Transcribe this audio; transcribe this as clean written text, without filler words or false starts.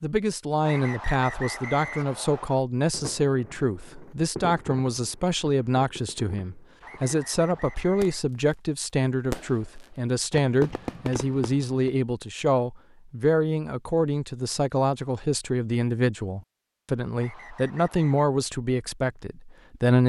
The biggest lion in the path was the doctrine of so-called necessary truth. This doctrine was especially obnoxious to him, as it set up a purely subjective standard of truth, and a standard, as he was easily able to show, varying according to the psychological history of the individual. Evidently, that nothing more was to be expected than an